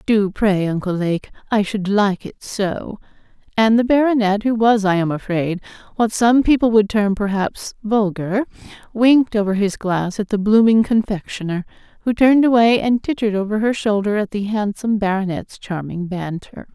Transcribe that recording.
"Do pray, Uncle Lake, I should like it so." And the baronet, who was, I am afraid, what some people would term perhaps vulgar, winked over his glass at the blooming confectioner, who turned away and tittered over her shoulder at the handsome baronet's charming banter.